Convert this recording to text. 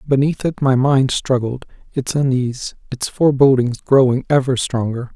Beneath it my mind struggled, its unease, its forebodings growing ever stronger.